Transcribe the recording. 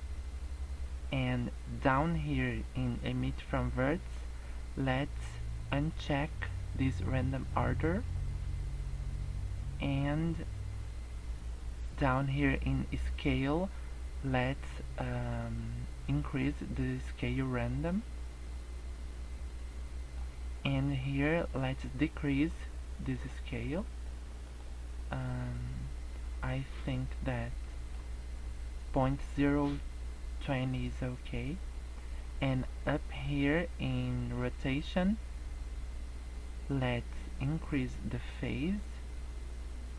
And down here in emit from words, let's uncheck this random order, and down here in scale, let's increase the scale random, and here let's decrease this scale. I think that 0.020 is okay. And up here in rotation, let's increase the phase